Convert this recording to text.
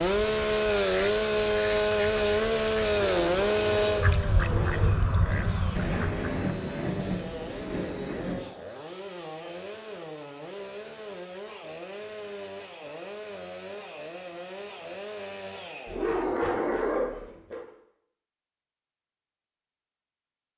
(no speech)